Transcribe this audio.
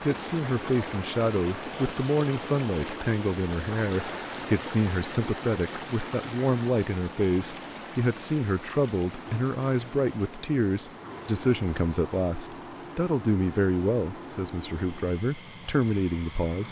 He had seen her face in shadow, with the morning sunlight tangled in her hair. He had seen her sympathetic, with that warm light in her face. He had seen her troubled, and her eyes bright with tears. Decision comes at last. "That'll do me very well," says Mr. Hoopdriver, terminating the pause.